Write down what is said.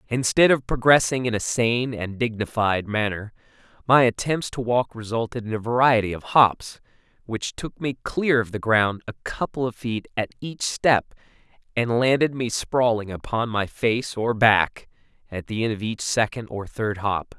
Instead of progressing in a sane and dignified manner, my attempts to walk resulted in a variety of hops, which took me clear of the ground a couple of feet at each step and landed me sprawling upon my face or back at the end of each second or third hop.